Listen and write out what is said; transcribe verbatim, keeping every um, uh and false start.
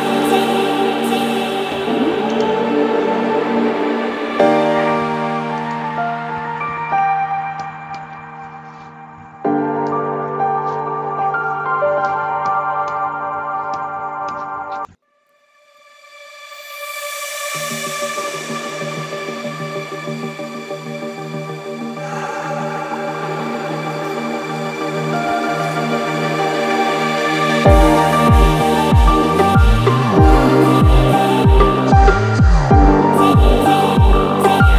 (no speech)